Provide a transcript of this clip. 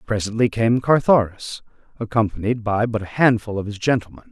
Presently came Cartharis, accompanied by but a handful of his gentlemen.